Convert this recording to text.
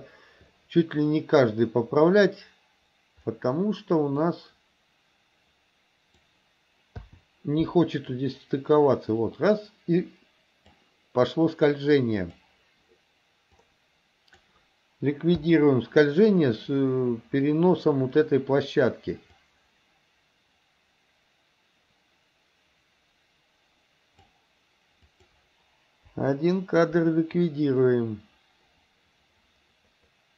чуть ли не каждый поправлять, потому что у нас не хочет здесь стыковаться. Вот раз и пошло скольжение. Ликвидируем скольжение с переносом вот этой площадки. Один кадр ликвидируем.